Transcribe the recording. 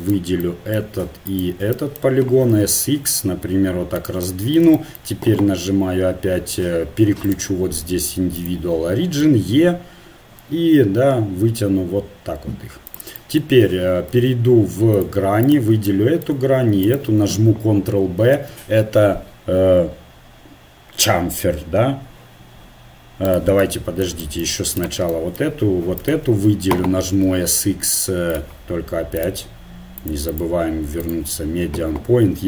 выделю этот и этот полигон, SX, например, вот так раздвину. Теперь нажимаю опять, переключу вот здесь Individual Origin, E, и да, вытяну вот так вот их. Теперь перейду в грани, выделю эту грань и эту, нажму Ctrl-B, это chamfer, да. Давайте, подождите, еще сначала вот эту выделю, нажму SX, только опять, не забываем вернуться, Median Point.